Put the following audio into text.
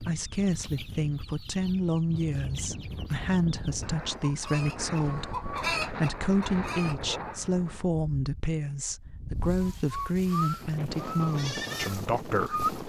I scarcely think for 10 long years a hand has touched these relics old, and coating each slow-formed appears the growth of green and antique mold. Doctor,